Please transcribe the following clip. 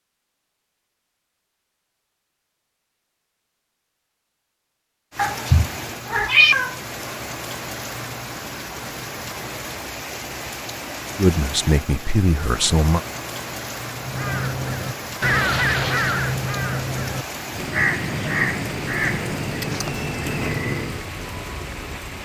Goodness, make me pity her so much.